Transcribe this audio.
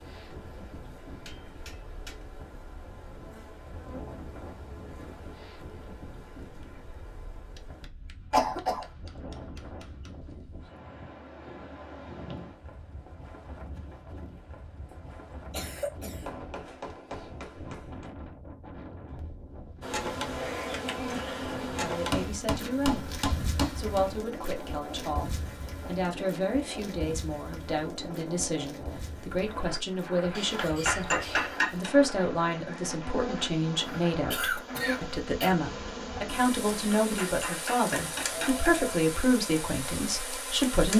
Said to be right, so Walter would quit Kellynch Hall, and after a very few days more of doubt and indecision, the great question of whither he should go was settled, and the first outline of this important change made out, that Emma, accountable to nobody but her father, who perfectly approves the acquaintance, should put an